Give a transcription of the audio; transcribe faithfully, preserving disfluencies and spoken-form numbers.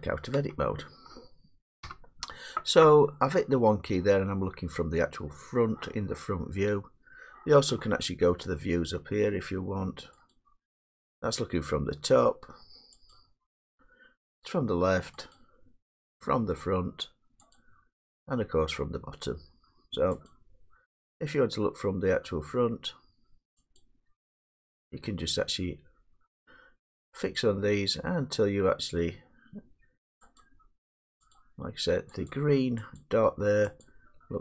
out of edit mode. So I've hit the one key there and I'm looking from the actual front in the front view. You also can actually go to the views up here if you want. That's looking from the top, from the left, from the front, and of course from the bottom. So if you want to look from the actual front, you can just actually fix on these until you actually, like I said, the green dot there